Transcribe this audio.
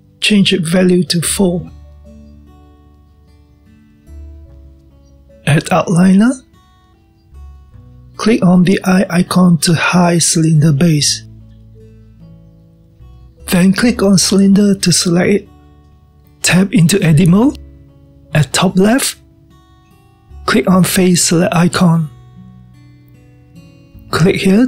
change its value to 4. Add outliner. Click on the eye icon to hide cylinder base. Then click on cylinder to select it. Tap into edit mode. At top left, click on face select icon. Click here